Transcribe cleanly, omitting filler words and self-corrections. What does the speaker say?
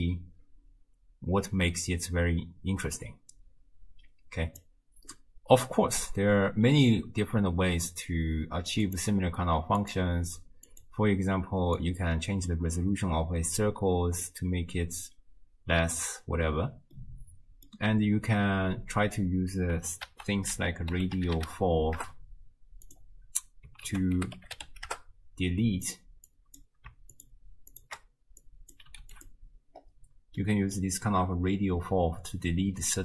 what makes it very interesting. Okay. Of course, there are many different ways to achieve similar kind of functions. For example, you can change the resolution of a circles to make it less whatever. And you can try to use things like radial fold to delete. You can use this kind of radial fold to delete certain